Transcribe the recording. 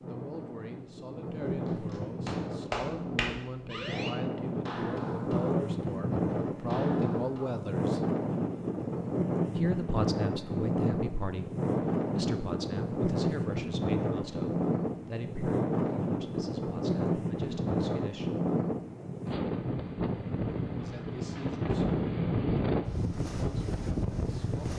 The Mulberry solitarian squirrel sits tall in one and quiet in the polar storm, proud in all weathers. Here the Podsnaps await the happy party. Mr. Podsnap, with his hairbrushes, made the most of that imperial walking which Mrs. Podsnap, majestically skittish. Said Miss Caesars.